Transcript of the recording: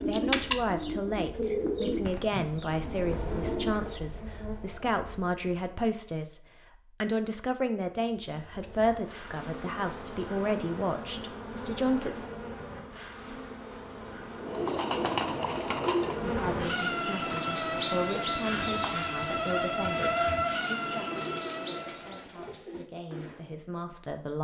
They had not arrived till late, missing again by a series of mischances the scouts Marjorie had posted, and on discovering their danger had further discovered the house to be already watched. Mr. John or a rich plantation house ill defended. This strategy was sent out to gain for his master the